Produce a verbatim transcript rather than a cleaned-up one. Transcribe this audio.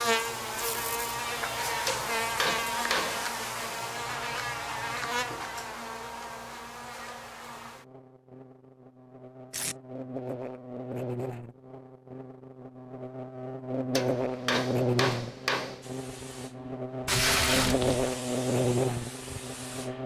(no speech)